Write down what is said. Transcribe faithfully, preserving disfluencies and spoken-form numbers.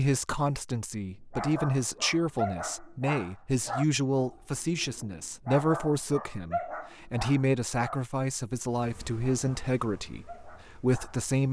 his constancy, but even his cheerfulness, nay, his usual facetiousness, never forsook him, and he made a sacrifice of his life to his integrity, with the same